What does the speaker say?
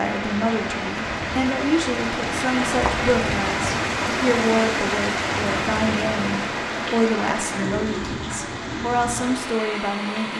than Mother Tongue, and are usually put some such book as Pure War of the Witch, or Dying Enemy, or The Last of the Mother Tongues, or else some story about an